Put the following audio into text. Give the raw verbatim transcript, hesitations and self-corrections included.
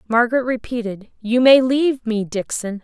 Margaret repeated. You may leave me, Dixon.